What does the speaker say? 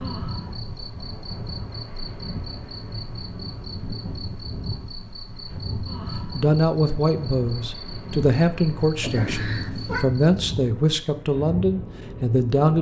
done out with white bows, to the Hampton Court Station. From thence they whisk up to London, and then down to